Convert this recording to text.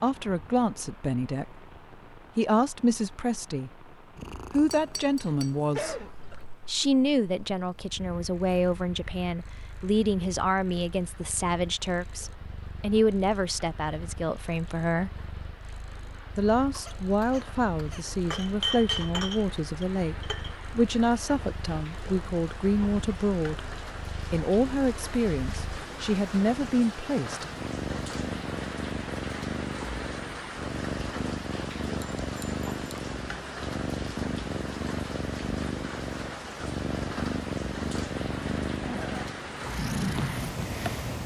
After a glance at Bennydeck, he asked Mrs. Presty who that gentleman was. She knew that General Kitchener was away over in Japan, leading his army against the savage Turks, and he would never step out of his gilt frame for her. The last wild fowl of the season were floating on the waters of the lake, which in our Suffolk tongue we called Greenwater Broad. In all her experience, she had never been placed.